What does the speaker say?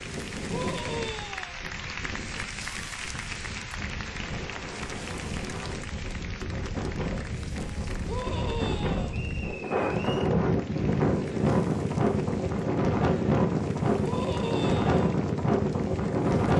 (no speech)